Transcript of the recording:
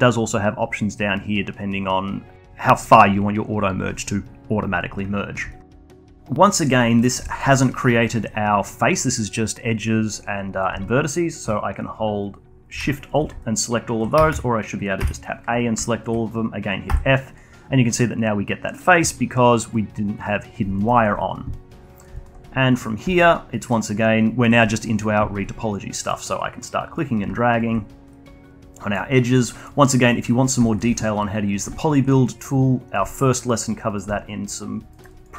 does also have options down here depending on how far you want your auto merge to automatically merge. Once again, this hasn't created our face. This is just edges and vertices, so I can hold Shift-Alt and select all of those, or I should be able to just tap A and select all of them. Again, hit F, and you can see that now we get that face because we didn't have hidden wire on. And from here, it's once again, we're now just into our retopology stuff, so I can start clicking and dragging on our edges. Once again, if you want some more detail on how to use the PolyBuild tool, our first lesson covers that in some